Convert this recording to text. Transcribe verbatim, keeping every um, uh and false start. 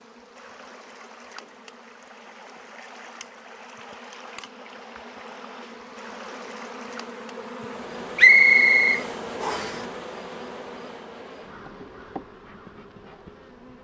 (no speech)